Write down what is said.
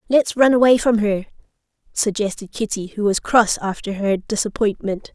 "Let's run away from her," suggested Kitty, who was cross after her disappointment.